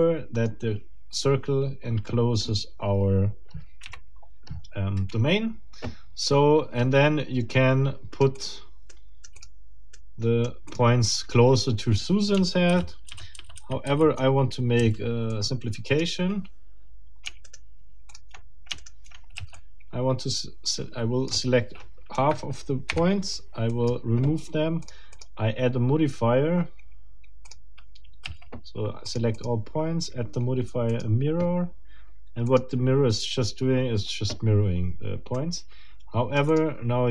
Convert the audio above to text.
that the circle encloses our domain. So, and then you can put the points closer to Susan's head. However, I want to make a simplification. I will select half of the points. I will remove them. I add a modifier. So I select all points, add the modifier a mirror, and what the mirror is just doing is just mirroring the points. However, now